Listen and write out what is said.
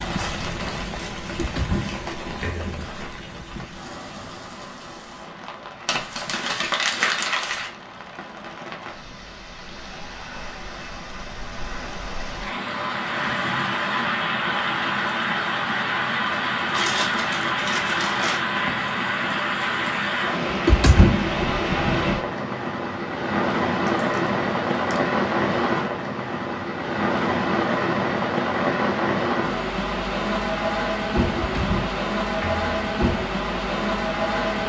(no speech)